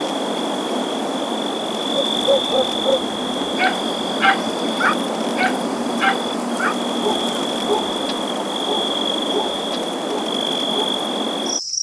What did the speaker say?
(no speech)